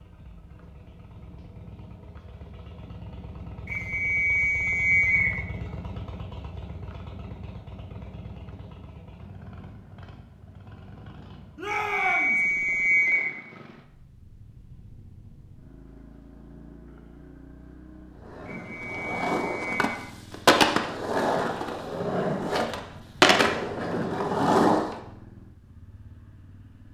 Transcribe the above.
(no speech)